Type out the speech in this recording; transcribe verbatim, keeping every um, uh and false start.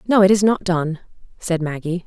"No, it is not done," said Maggie.